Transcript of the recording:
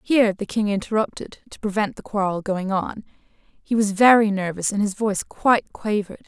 Here the king interrupted, to prevent the quarrel going on. He was very nervous, and his voice quite quavered.